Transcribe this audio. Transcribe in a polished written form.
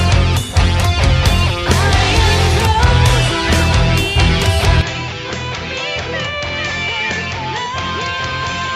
(no speech)